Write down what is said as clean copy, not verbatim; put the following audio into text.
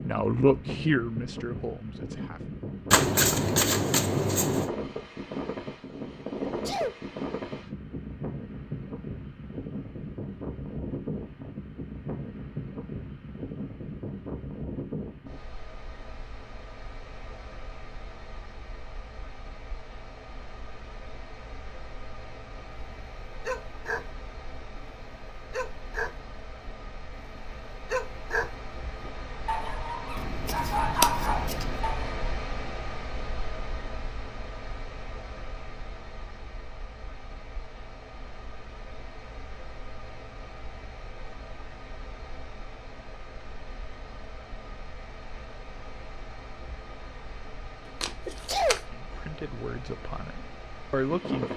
Now look here, Mr. Holmes. It's half. Words upon it. We're looking